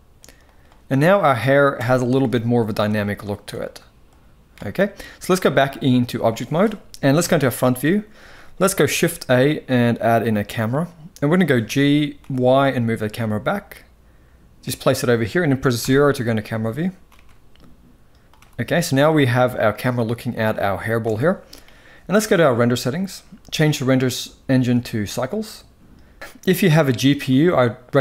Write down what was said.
And now our hair has a little bit more of a dynamic look to it. Okay, so let's go back into object mode and let's go into our front view. Let's go Shift A and add in a camera. And we're gonna go G, Y and move the camera back. Just place it over here and then press 0 to go into camera view. Okay, so now we have our camera looking at our hairball here. And let's go to our render settings, change the render engine to cycles. If you have a GPU, I'd